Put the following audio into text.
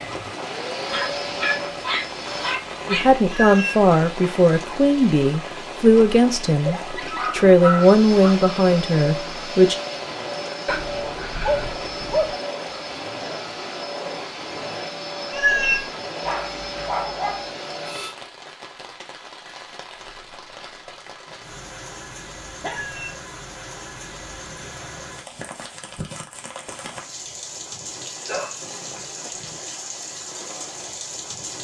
He hadn't gone far before a queen bee flew against him, trailing one wing behind her, which